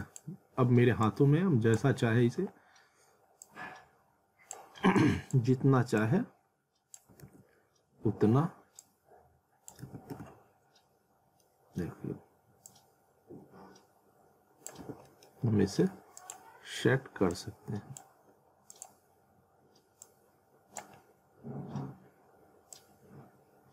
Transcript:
अब मेरे हाथों में, हम जैसा चाहे इसे जितना चाहे उतना देखिए हम इसे सेट कर सकते हैं।